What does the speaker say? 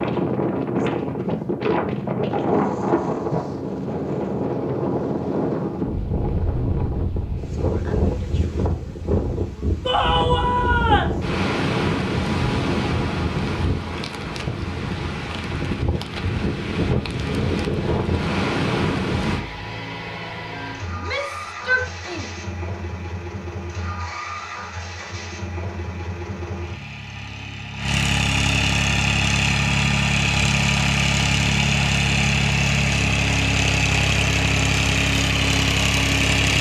(no speech)